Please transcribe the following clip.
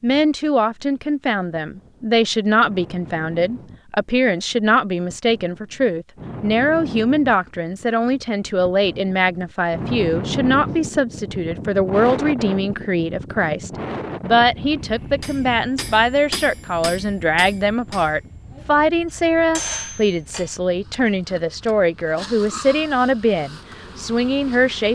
Men too often confound them. They should not be confounded. Appearance should not be mistaken for truth. Narrow human doctrines that only tend to elate and magnify a few should not be substituted for the world-redeeming creed of Christ. But he took the combatants by their shirt collars and dragged them apart. "Fighting, Sarah?" pleaded Cicely, turning to the Story Girl, who was sitting on a bin, swinging her